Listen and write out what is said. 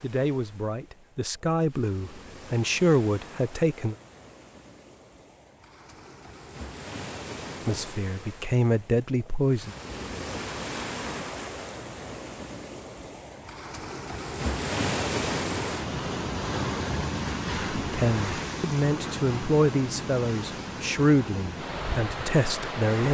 The day was bright, the sky blue, and Sherwood had taken. The atmosphere became a deadly poison. It meant to employ these fellows shrewdly and to test their